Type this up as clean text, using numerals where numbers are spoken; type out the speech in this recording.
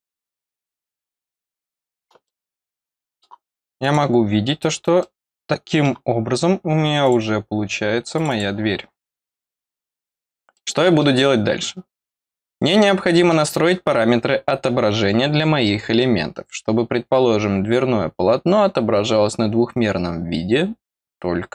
я могу видеть то, что таким образом у меня уже получается моя дверь. Что я буду делать дальше? Мне необходимо настроить параметры отображения для моих элементов, чтобы, предположим, дверное полотно отображалось на двухмерном виде только